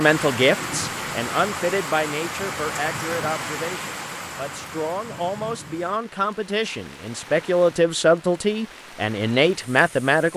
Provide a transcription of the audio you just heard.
mental gifts and unfitted by nature for accurate observation, but strong almost beyond competition in speculative subtlety and innate mathematical